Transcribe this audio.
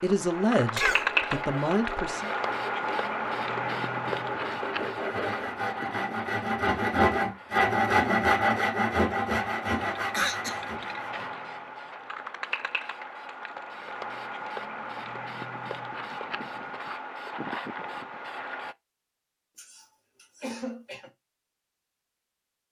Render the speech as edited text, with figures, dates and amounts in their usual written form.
It is alleged that the mind perceives.